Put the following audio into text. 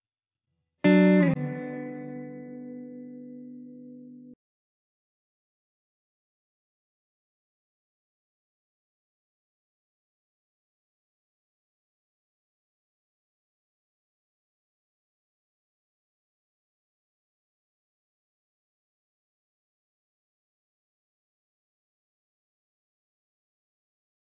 (no speech)